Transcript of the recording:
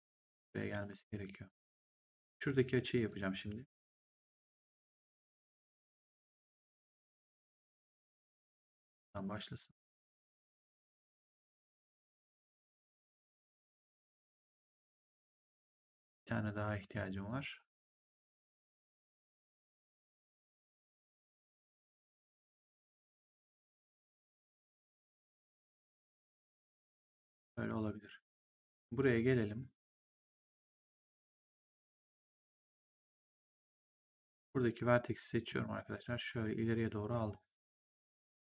Buraya gelmesi gerekiyor. Şuradaki açıyı yapacağım şimdi. Buradan başlasın. Bir tane daha ihtiyacım var. Böyle olabilir. Buraya gelelim. Buradaki vertex'i seçiyorum arkadaşlar. Şöyle ileriye doğru aldım.